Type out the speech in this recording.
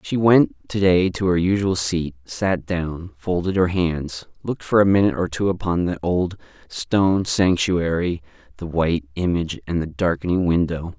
She went today to her usual seat, sat down, folded her hands, looked for a minute or two upon the old stone sanctuary, the white image, and the darkening window.